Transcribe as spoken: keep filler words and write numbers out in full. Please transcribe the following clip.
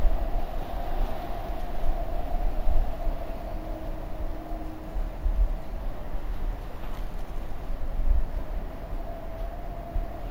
(no speech)